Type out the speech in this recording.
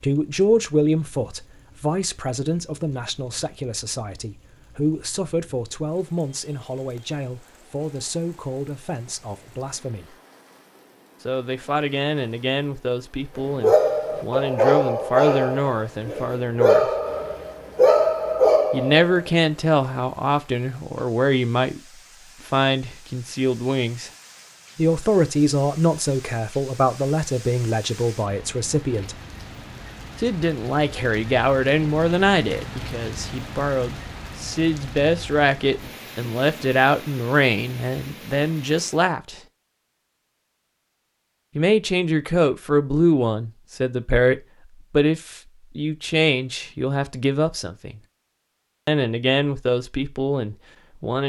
to George William Foote, Vice President of the National Secular Society, who suffered for 12 months in Holloway Jail for the so-called offence of blasphemy. So they fought again and again with those people and won and drove them farther north and farther north. You never can tell how often or where you might find concealed wings. The authorities are not so careful about the letter being legible by its recipient. Sid didn't like Harry Goward any more than I did, because he borrowed Sid's best racket and left it out in the rain, and then just laughed. "You may change your coat for a blue one," said the parrot, "but if you change, you'll have to give up something." And again with those people, and one